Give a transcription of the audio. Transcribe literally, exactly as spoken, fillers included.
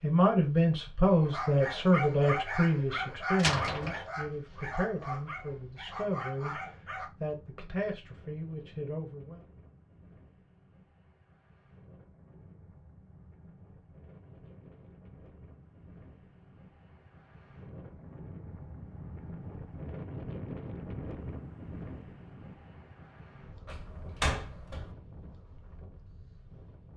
It might have been supposed that Servadac's previous experiences would have prepared him for the discovery that the catastrophe which had overwhelmed